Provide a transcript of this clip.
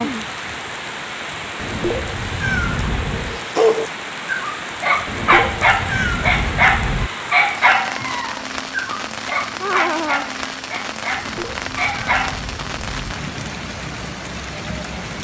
(no speech)